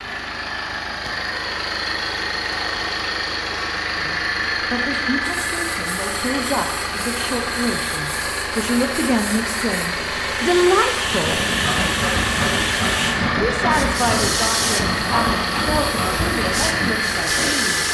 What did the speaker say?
But this new station will choose us as of short duration, we shall look again and exclaim, delightful! Be satisfied with Dr. and Thomas Phillips,